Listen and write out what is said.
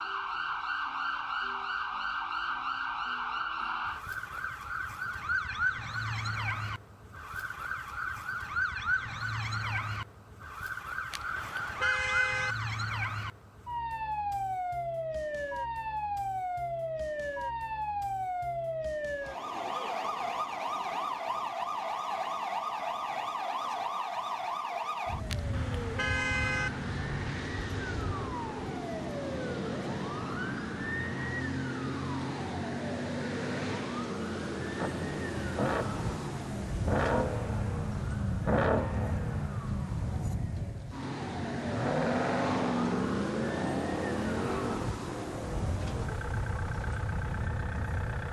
(no speech)